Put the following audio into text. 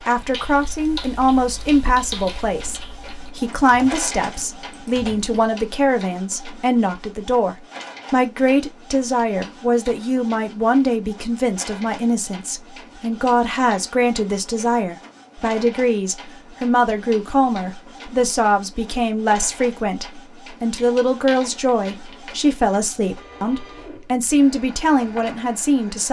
After crossing an almost impassable place, he climbed the steps leading to one of the caravans and knocked at the door. My great desire was that you might one day be convinced of my innocence, and God has granted this desire." By degrees, her mother grew calmer, the sobs became less frequent, and to the little girl's joy, she fell asleep, and seemed to be telling what it had seemed to